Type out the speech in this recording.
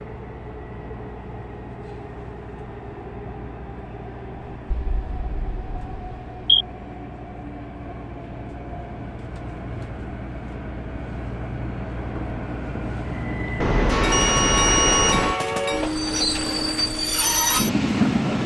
(no speech)